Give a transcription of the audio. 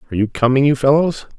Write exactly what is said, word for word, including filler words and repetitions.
Are you coming, you fellows?